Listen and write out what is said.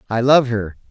I love her.